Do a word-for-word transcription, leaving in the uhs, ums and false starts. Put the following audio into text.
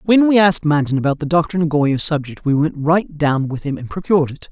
When we asked Manton about the doctrine of Goyo's subject, we went right down with him and procured it.